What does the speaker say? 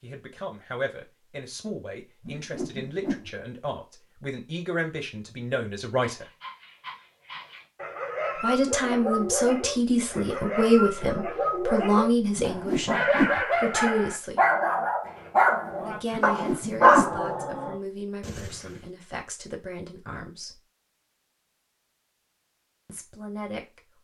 He had become, however, in a small way, interested in literature and art, with an eager ambition to be known as a writer. Why did time limp so tediously away with him, prolonging his anguish gratuitously? Again, I had serious thoughts of removing my person and effects to the Brandon Arms. Splenetic